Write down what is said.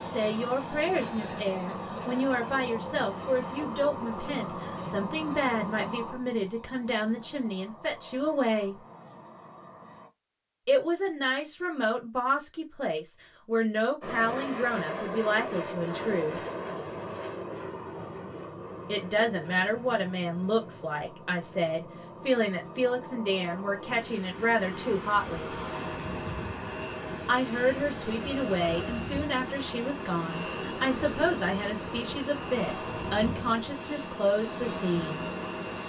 Say your prayers, Miss Eyre, when you are by yourself, for if you don't repent, something bad might be permitted to come down the chimney and fetch you away." It was a nice, remote, bosky place where no prowling grown-up would be likely to intrude. "It doesn't matter what a man looks like," I said, feeling that Felix and Dan were catching it rather too hotly. I heard her sweeping away, and soon after she was gone, I suppose I had a species of fit. Unconsciousness closed the scene.